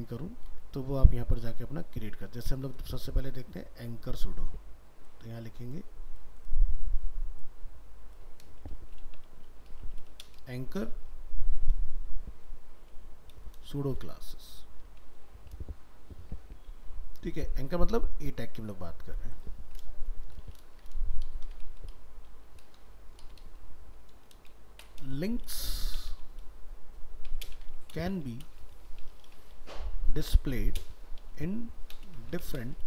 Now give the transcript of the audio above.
करूँ तो वो आप यहाँ पर जाके अपना क्रिएट कर। जैसे हम लोग सबसे पहले देखते हैं एंकर सुडो, तो यहाँ लिखेंगे एंकर सुडो क्लासेस। ठीक है, एंकर मतलब ए टैग की हम लोग बात कर रहे हैं। Links can be displayed in different